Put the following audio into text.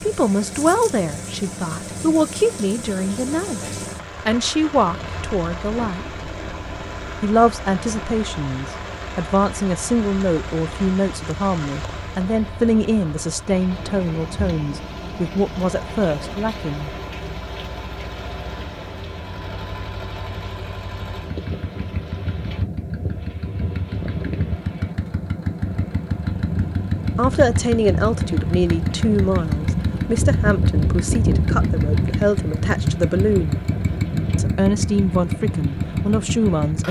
"People must dwell there," she thought, "who will keep me during the night." And she walked toward the light. He loves anticipations, advancing a single note or a few notes of the harmony, and then filling in the sustained tone or tones with what was at first lacking. After attaining an altitude of nearly 2 miles, Mr. Hampton proceeded to cut the rope that held him attached to the balloon. Ernestine von Fricken, one of Schumann's